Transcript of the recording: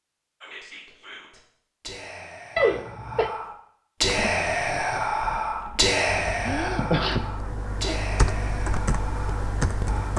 (no speech)